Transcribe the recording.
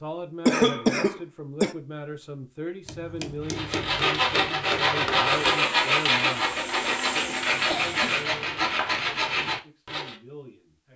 Solid matter had wrested from liquid matter some 37,657,000 square miles. 16 billion